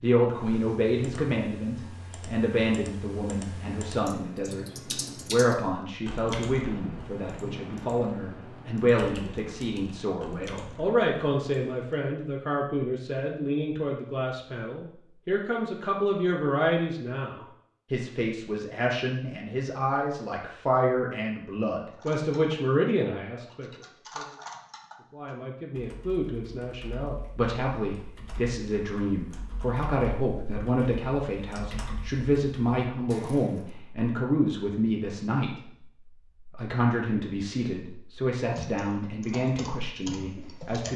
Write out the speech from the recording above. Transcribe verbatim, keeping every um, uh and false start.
The old queen obeyed his commandment and abandoned the woman and her son in the desert, whereupon she fell to weeping for that which had befallen her, and wailing with exceeding sore wail. "All right, Conseil, my friend," the harpooner said, leaning toward the glass panel. "Here comes a couple of your varieties now." His face was ashen, and his eyes like fire and blood. "West of which meridian?" I asked quickly. Reply might give me a clue to its nationality. But happily, this is a dream. For how could I hope that one of the Caliphate house should visit my humble home and carouse with me this night? I conjured him to be seated, so he sat down and began to question me as to